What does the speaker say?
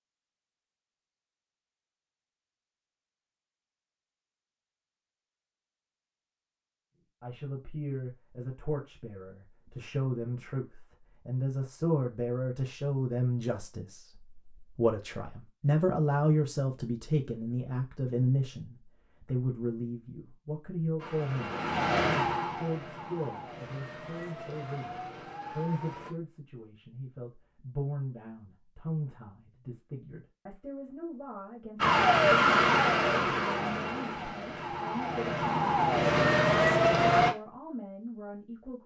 I shall appear as a torch-bearer to show them truth, and as a sword-bearer to show them justice. What a triumph. Never allow yourself to be taken in the act of inanition. They would relieve you. What could he hope for him? Filled skill of his turn so vigorous. Turns the absurd situation he felt borne down, tongue-tied, disfigured. As there was no law against for all men were on equal